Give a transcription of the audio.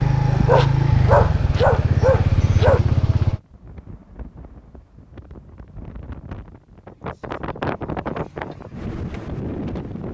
(no speech)